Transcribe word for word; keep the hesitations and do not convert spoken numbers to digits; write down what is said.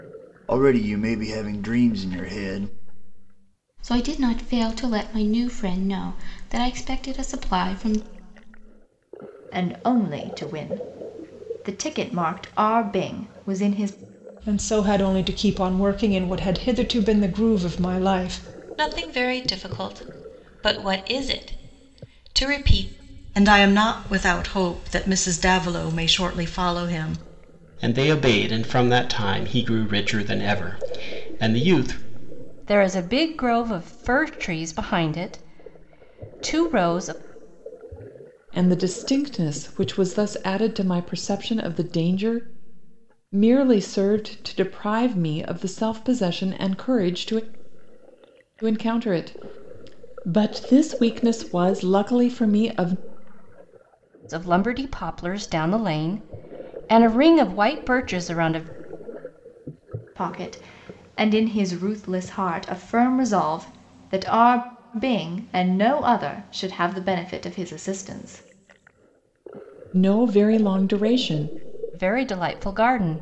Already you may be having dreams in your head. So I did not fail to let my new friend know that I expected a supply from... and only to win. The ticket marked R. Bing was in his... and so had only to keep on working in what had hitherto been the groove of my life. Nothing very difficult. But what is it? To repeat. And I am not without hope that Missus Davilo may shortly follow him. And they obeyed, and from that time he grew richer than ever. And the youth... There is a big grove of fir trees behind it, two rows of... And the distinctness which was thus added to my perception of the danger merely served to deprive me of the self-possession and courage to, to encounter it. But this weakness was, luckily for me, of... of Lombardy poplars down the lane, and a ring of white birches around a pocket, and in his ruthless heart a firm resolve that R. Bing and no other should have the benefit of his assistance. No very long duration. Very delightful garden.